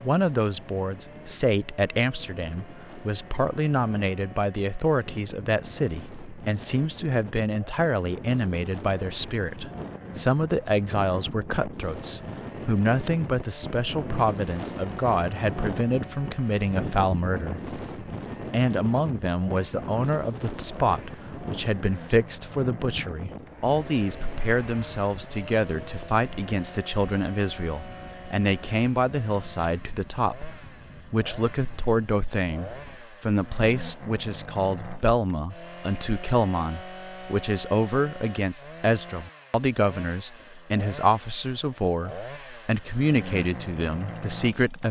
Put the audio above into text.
One of those boards, SAIT at Amsterdam, was partly nominated by the authorities of that city, and seems to have been entirely animated by their spirit. Some of the exiles were cutthroats, whom nothing but the special providence of God had prevented from committing a foul murder. And among them was the owner of the spot which had been fixed for the butchery. All these prepared themselves together to fight against the children of Israel, and they came by the hillside to the top, which looketh toward Dothaim, from the place which is called Belma unto Kilman, which is over against Esdrel, all the governors and his officers of war, and communicated to them the secret of